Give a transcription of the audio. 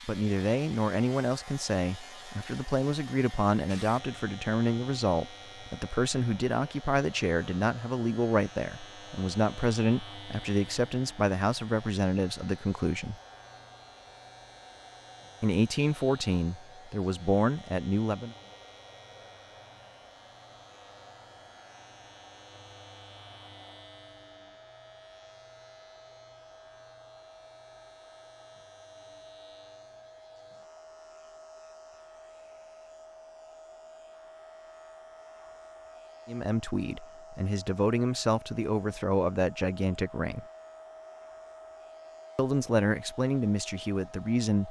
but neither they nor anyone else can say, after the plan was agreed upon and adopted for determining the result, that the person who did occupy the chair did not have a legal right there, and was not president after the acceptance by the House of Representatives of the conclusion. In 1814, there was born at New Lebanon. M. Tweed, and his devoting himself to the overthrow of that gigantic ring. Tilden's letter explaining to Mr. Hewitt the reason